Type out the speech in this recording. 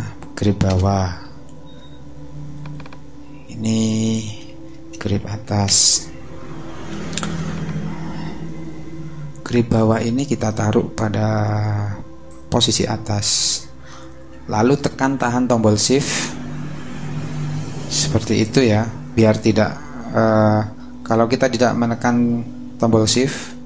grip bawah, ini grip atas. Grip bawah ini kita taruh pada posisi atas, lalu tekan tahan tombol shift seperti itu ya, biar tidak kalau kita tidak menekan tombol shift